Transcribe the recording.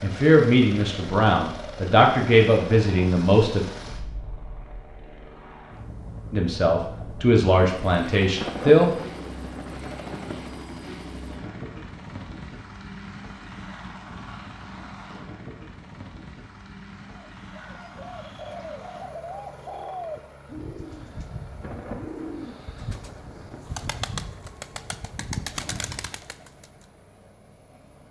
In fear of meeting Mr. Brown, the doctor gave up visiting the most of himself to his large plantation. Still,